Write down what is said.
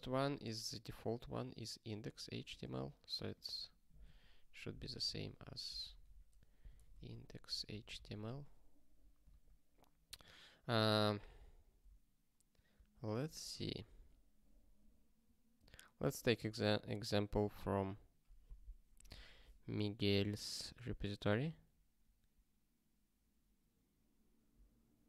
one is the default one is index.html, so it should be the same as index.html. Let's see. Let's take example from Miguel's repository.